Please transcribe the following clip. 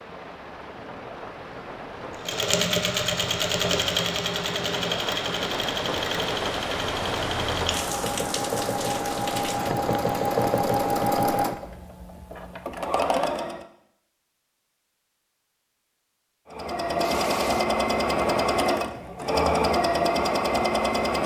(no speech)